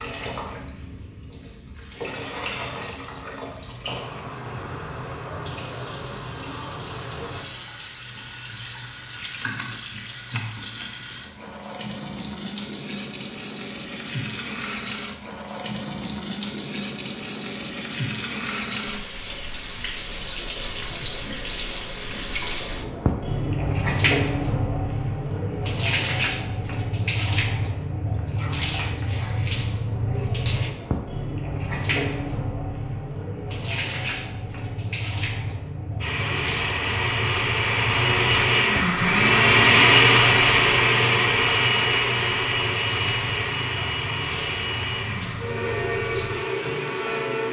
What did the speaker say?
(no speech)